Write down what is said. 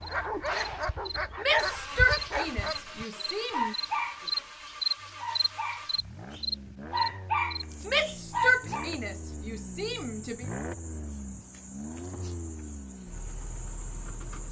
Mr. Penis, you seem... Mr. Penis, you seem to be...